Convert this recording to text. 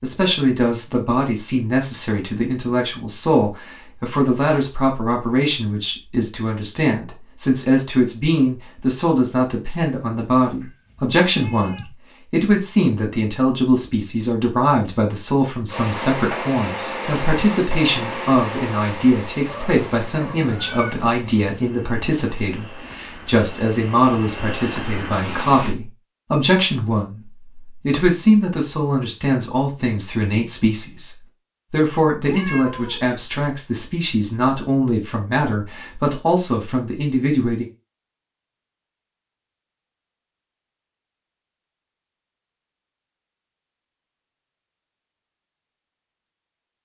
especially does the body seem necessary to the intellectual soul for the latter's proper operation, which is to understand, since as to its being, the soul does not depend on the body. Objection 1. It would seem that the intelligible species are derived by the soul from some separate forms. The participation of an idea takes place by some image of the idea in the participator, just as a model is participated by a copy. Objection 1. It would seem that the soul understands all things through innate species. Therefore, the intellect which abstracts the species not only from matter, but also from the individuating